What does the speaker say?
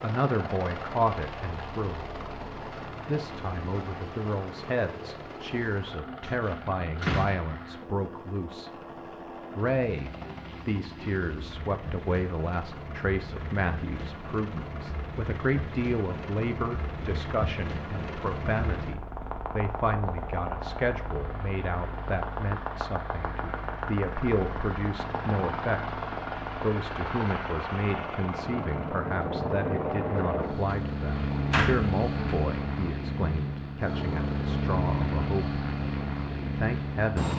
Another boy caught it and threw it. This time over the girls' heads, cheers of terrifying violence broke loose. "Ray!" These tears swept away the last trace of Matthew's prudence. With a great deal of labor, discussion, and profanity, they finally got a schedule made out that meant something to them. The appeal produced no effect. Those to whom it was made conceiving, perhaps, that it did not apply to them. "Dear Maltboy!" he exclaimed, catching at the straw of a hope. "Thank heaven